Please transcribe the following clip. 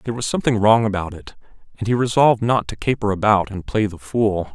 There was something wrong about it, and he resolved not to caper about and play the fool.